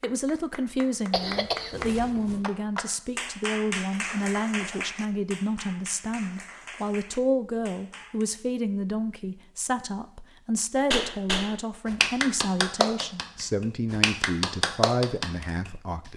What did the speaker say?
It was a little confusing, though, that the young woman began to speak to the old one in a language which Maggie did not understand, while the tall girl, who was feeding the donkey, sat up and stared at her without offering any salutation. 1793 to 5½ octaves.